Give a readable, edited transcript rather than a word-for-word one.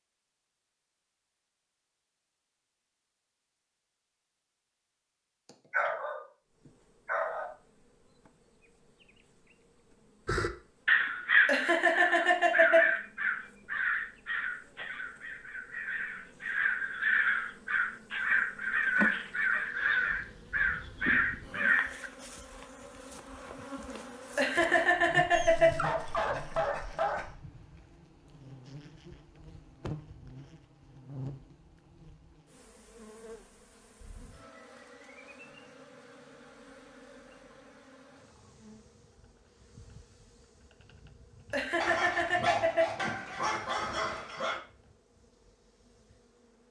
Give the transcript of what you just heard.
(no speech)